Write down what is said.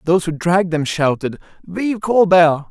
Those who dragged them shouted, "Vive Colbert!"